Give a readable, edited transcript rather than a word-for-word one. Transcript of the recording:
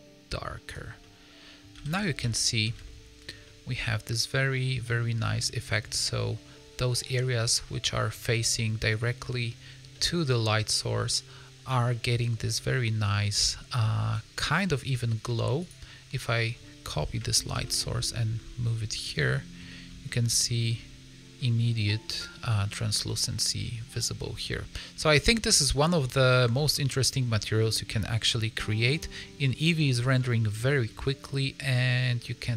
darker. Now you can see we have this very, very nice effect. So those areas which are facing directly to the light source are getting this very nice kind of even glow. If I copy this light source and move it here, you can see immediate translucency visible here. So I think this is one of the most interesting materials you can actually create. In Eevee is rendering very quickly, and you can